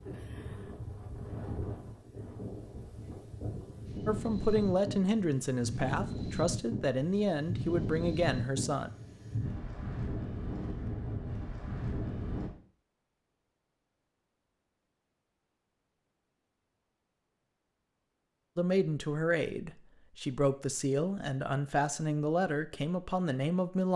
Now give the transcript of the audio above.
Far from putting let and hindrance in his path, trusted that in the end he would bring again her son. The maiden to her aid. She broke the seal, and unfastening the letter, came upon the name of Milan.